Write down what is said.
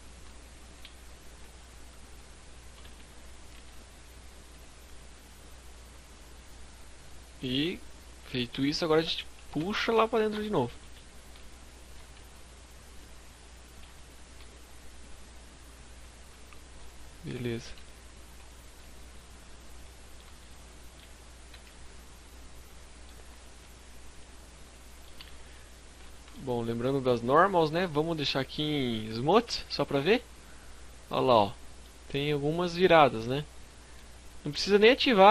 E feito isso, agora a gente puxa lá para dentro de novo. Beleza. Bom, lembrando das normals, né? Vamos deixar aqui em smooth, só pra ver. Olha lá, ó. Tem algumas viradas, né? Não precisa nem ativar